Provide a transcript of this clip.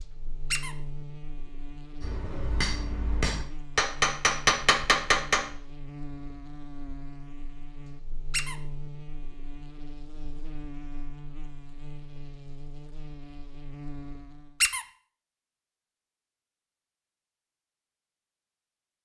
(no speech)